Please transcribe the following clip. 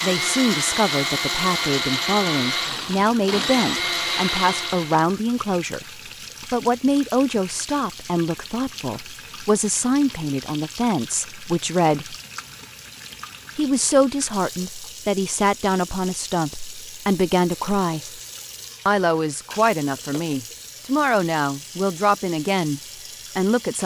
They soon discovered that the path they had been following now made a bend and passed around the enclosure. But what made Ojo stop and look thoughtful was a sign painted on the fence, which read, He was so disheartened that he sat down upon a stump and began to cry. Milo is quite enough for me. Tomorrow now, we'll drop in again and look at some